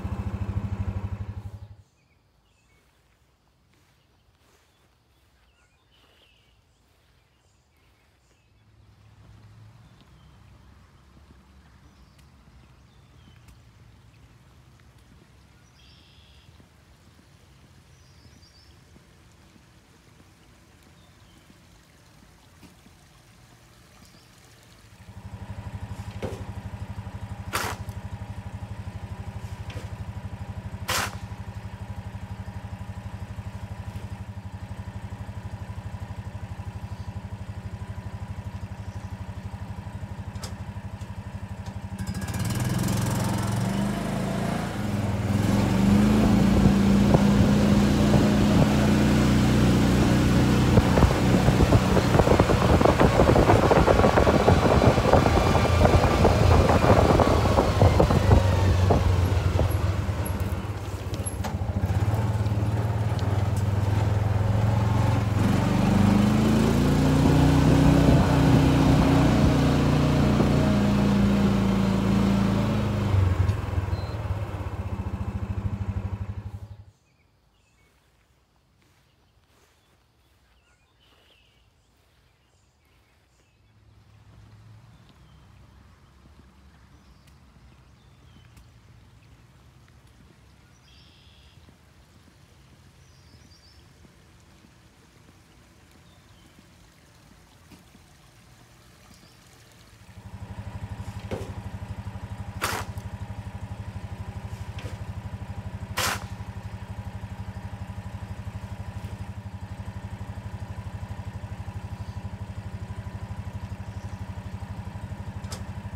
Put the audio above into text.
(no speech)